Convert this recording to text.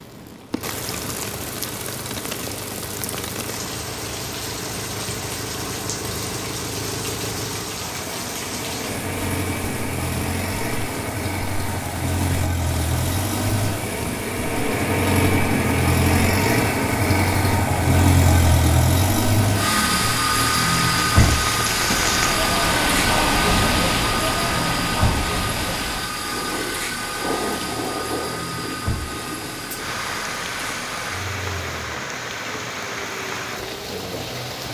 (no speech)